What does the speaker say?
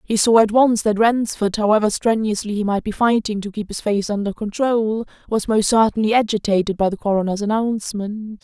He saw at once that Ransford, however strenuously he might be fighting to keep his face under control, was most certainly agitated by the coroner's announcement.